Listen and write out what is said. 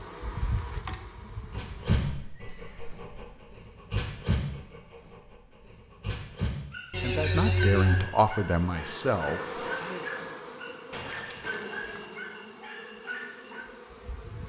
And not daring to offer them myself,